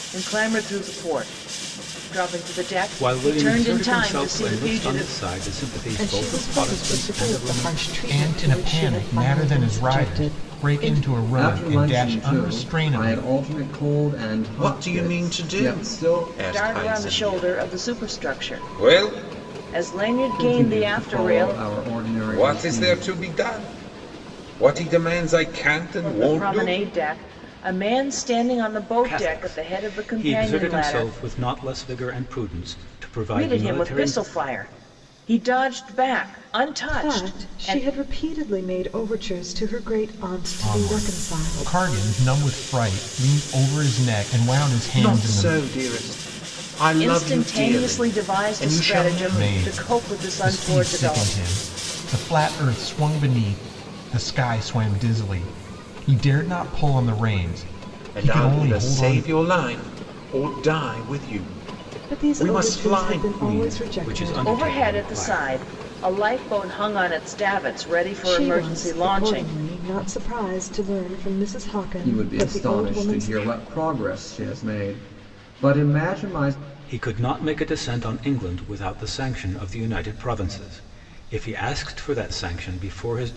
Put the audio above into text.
and clambered through the port. Dropping to the deck, he turned in time to see the fugitive. And she was faced with the harsh treatment. And in a panic, madder than his rider, break into a rug and dash unrestrainedly. I had alternate cold and hot. What do you mean to do? Dart around the shoulder of the superstructure. Well? As Lanyard gained the after rail, what is there to be done? What he demands I can't and won't do. On the promenade deck, a man standing on the boat deck at the head of the companion ladder. He exerted himself with not less vigor and prudence to provide greeted him with pistol fire. He dodged back, untouched. She had repeatedly made overtures to her great aunts to be reconciled. Cargan, numb with fright, leaned over his neck and wound his hands in them. Not so, dearest. I love you instantaneously devised a stratagem to cope with this untoward development. The flat earth swung beneath. The sky swam dizzily. He dared not pull on the reins. And I will either save your line or die with you. But these overtures had been always rejected. Overhead at the side, a lifeboat hung on its davits, ready for emergency launching. Not surprised to learn from Mrs. Hawkins. You would be astonished to hear what progress she has made. But imagine my... He could not make a descent on England without the sanction of the United Provinces. If he asked for that sanction before his